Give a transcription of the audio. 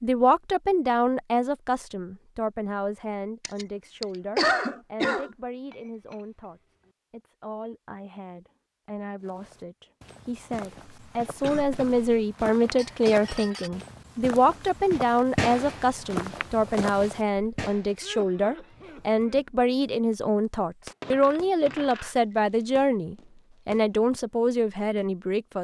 They walked up and down as of custom, Torpenhow's hand on Dick's shoulder, and Dick buried in his own thoughts. "It's all I had, and I've lost it," he said, as soon as the misery permitted clear thinking. They walked up and down as of custom, Torpenhow's hand on Dick's shoulder, and Dick buried in his own thoughts. "We're only a little upset by the journey, and I don't suppose you've had any breakfast."